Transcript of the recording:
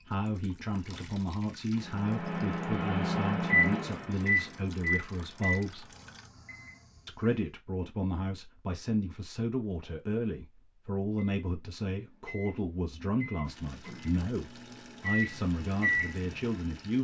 How he tramples upon the heartsease, how, with quivering snout, he roots up lilies' odoriferous bulbs. Credit brought upon the house by sending for soda water early, for all the neighbourhood to say, Caudle was drunk last night. No, I've some regard for the dear children. If you